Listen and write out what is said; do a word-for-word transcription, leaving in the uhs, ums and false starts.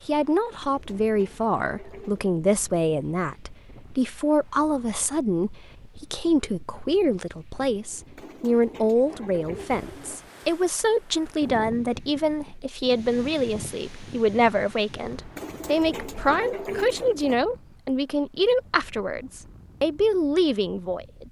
He had not hopped very far, looking this way and that, before all of a sudden he came to a queer little place near an old rail fence. It was so gently done that even if he had been really asleep, he would never have wakened. They make prime cushions, you know, and we can eat them afterwards. A believing voyage.